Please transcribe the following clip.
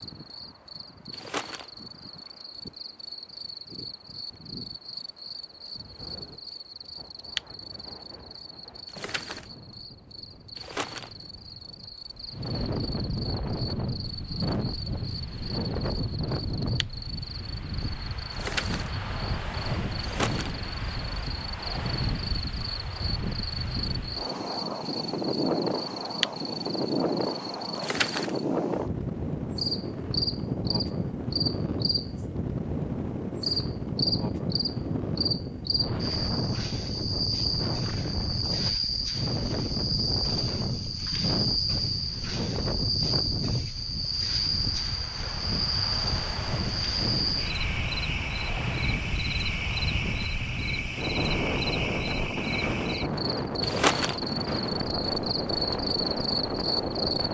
(no speech)